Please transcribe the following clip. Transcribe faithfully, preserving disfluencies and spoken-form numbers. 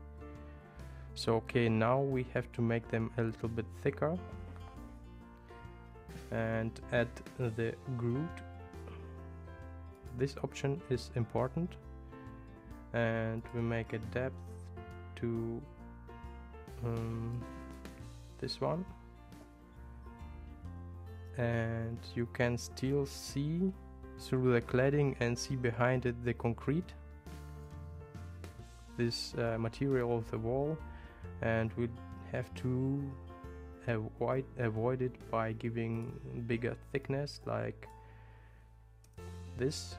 So okay, now we have to make them a little bit thicker and add the Groot. This option is important, and we make a depth to um, this one, and you can still see through the cladding and see behind it the concrete, this uh, material of the wall, and we have to avoid, avoid it by giving bigger thickness like this.